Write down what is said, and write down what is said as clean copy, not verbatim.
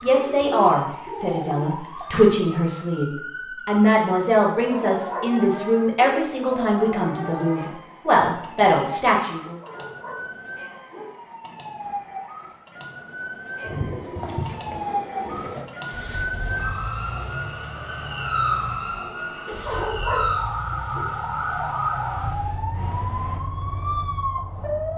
"Yes, they are," said Adela, twitching her sleeve. "And Mademoiselle brings us in this room every single time we come to the Louvre. Well, that old statue will tell."